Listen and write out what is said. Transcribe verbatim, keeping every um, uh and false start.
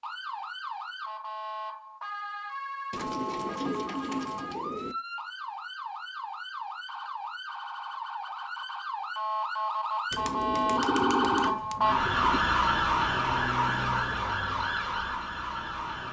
(no speech)